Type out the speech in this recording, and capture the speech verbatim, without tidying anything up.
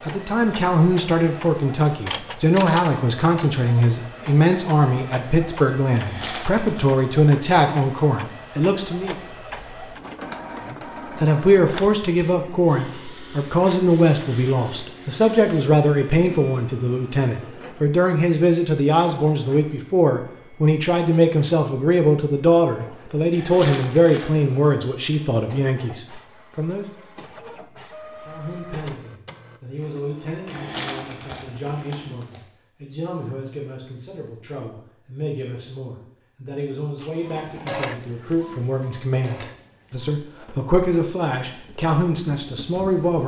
At the time Calhoun started for Kentucky, General Halleck was concentrating his immense army at Pittsburgh Landing, preparatory to an attack on Corinth. It looks to me that if we are forced to give up Corinth, our cause in the West will be lost. The subject was rather a painful one to the lieutenant, for during his visit to the Osbornes the week before, when he tried to make himself agreeable to the daughter, the lady told him in very plain words what she thought of Yankees. From those, Calhoun Pennington, that he was a lieutenant in command of Captain John H. Morgan, a gentleman who has given us considerable trouble and may give us more, and that he was on his way back to Kentucky to recruit from Morgan's command. Yes, sir. But quick as a flash, Calhoun snatched a small revolver